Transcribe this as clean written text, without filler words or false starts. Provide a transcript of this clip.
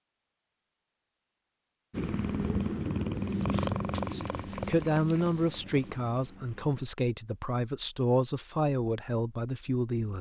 Cut down the number of streetcars and confiscated the private stores of firewood held by the fuel dealers.